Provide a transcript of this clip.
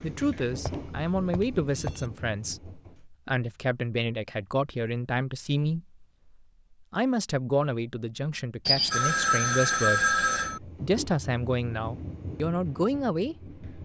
The truth is, I am on my way to visit some friends, and if Captain Benedict had got here in time to see me, I must have gone away to the junction to catch the next train westward. Just as I am going now. You're not going away?